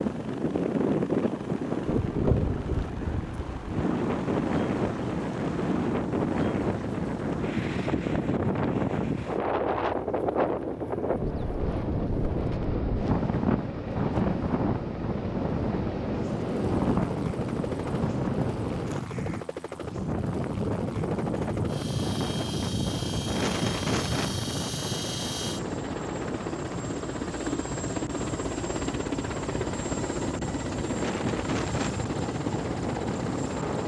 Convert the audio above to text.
(no speech)